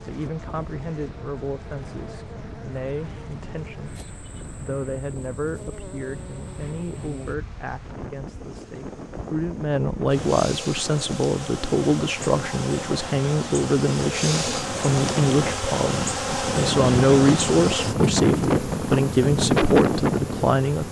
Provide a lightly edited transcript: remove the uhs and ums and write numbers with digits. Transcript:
even comprehended verbal offenses, nay, intentions, though they had never appeared in any overt act against the state. Prudent men likewise were sensible of the total destruction which was hanging over the nation from the English Parliament, and saw no resource for safety but in giving support to the declining